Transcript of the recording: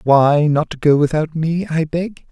Why not go without me, I beg?